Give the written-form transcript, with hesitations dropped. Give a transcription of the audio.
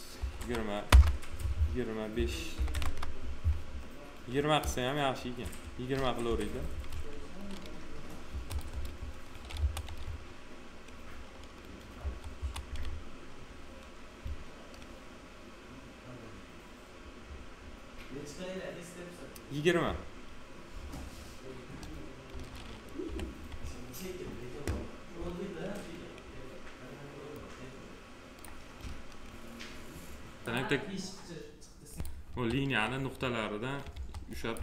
25 20 qilsa ham yaxshi ekan. 20 qilaveraylik. Yigirma. O liniyani nuqtalaridan ushlab